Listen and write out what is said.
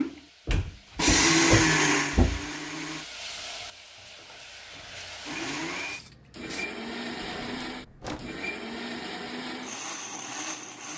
(no speech)